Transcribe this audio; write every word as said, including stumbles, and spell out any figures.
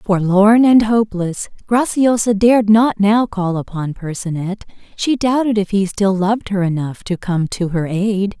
Forlorn and hopeless, Graciosa dared not now call upon Percinet. She doubted if he still loved her enough to come to her aid.